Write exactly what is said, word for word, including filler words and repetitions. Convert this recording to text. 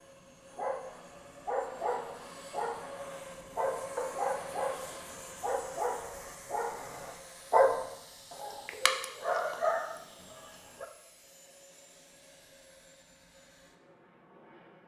(no speech)